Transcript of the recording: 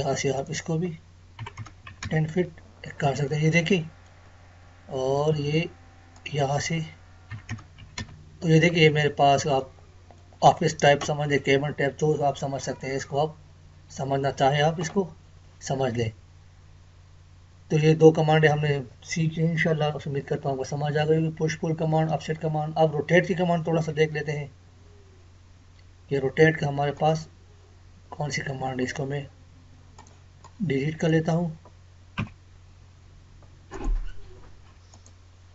यहाँ से आप इसको भी 10 फीट कर सकते हैं, ये देखिए। और ये यहाँ से तो ये देखिए मेरे पास आप ऑफिस टाइप समझ केबल टाइप तो आप समझ सकते हैं, इसको आप समझना चाहें आप इसको समझ लें। तो ये 2 कमांडें हमने सीखी इंशाल्लाह, उम्मीद करता हूँ आपको समझ आ गई। Push pull command, offset command. अब रोटेट की कमांड थोड़ा सा देख लेते हैं। ये रोटेट का हमारे पास कौन सी कमांड है, इसको मैं डिलीट कर लेता हूँ।